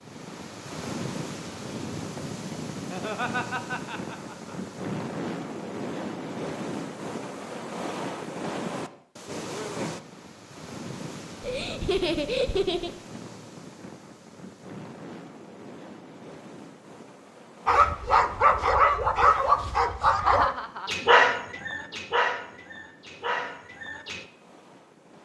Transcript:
(no speech)